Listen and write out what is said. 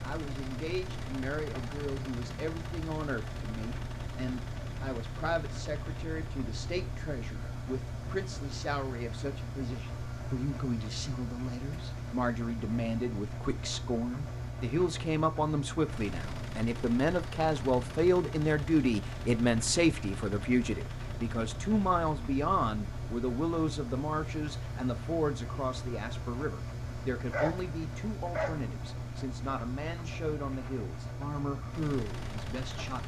I was engaged to marry a girl who was everything on earth to me, and I was private secretary to the state treasurer with the princely salary of such a position. Were you going to sell the letters? Marjorie demanded with quick scorn. The hills came up on them swiftly now, and if the men of Caswell failed in their duty, it meant safety for the fugitive, because 2 miles beyond were the willows of the marshes and the fords across the Asper River. There could only be 2 alternatives, since not a man showed on the hills. Farmer Earl, his best shot